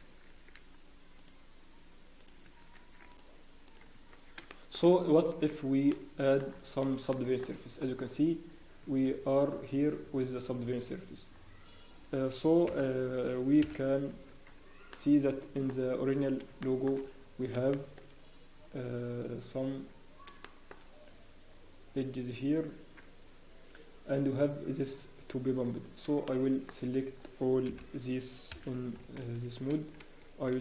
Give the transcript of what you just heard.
So what if we add some subdivision surface? As you can see, we are here with the subdivision surface. We can see that in the original logo we have some edges here, and we have this to be bumped. So I will select all these in this mode. I will